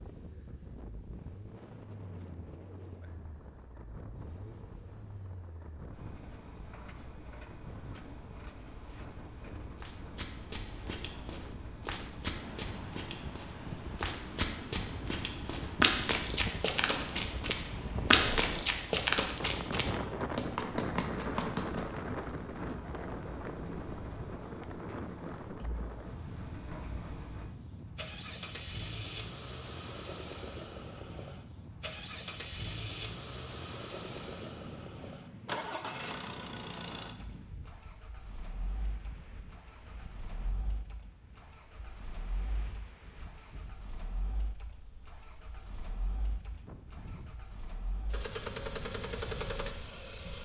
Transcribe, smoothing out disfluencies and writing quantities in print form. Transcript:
(no speech)